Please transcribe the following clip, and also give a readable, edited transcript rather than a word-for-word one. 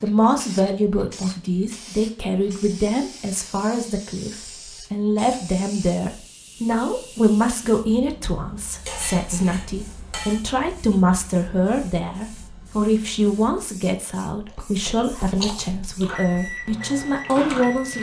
The most valuable of these they carried with them as far as the cliff and left them there. "Now we must go in at once," said Snati, "and try to master her there, for if she once gets out, we shall have no chance with her." "You choose my own romance